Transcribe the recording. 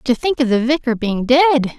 To think of the vicar being dead.